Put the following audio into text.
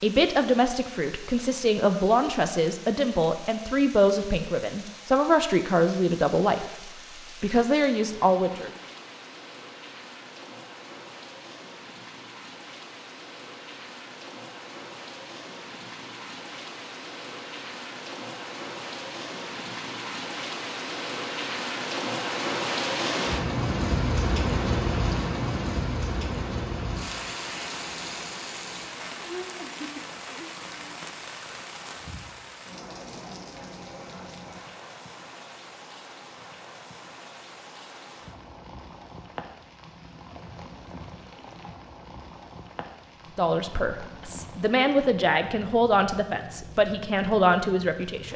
A bit of domestic fruit consisting of blonde tresses, a dimple, and 3 bows of pink ribbon. Some of our streetcars lead a double life, because they are used all winter. $per. The man with a jag can hold on to the fence, but he can't hold on to his reputation.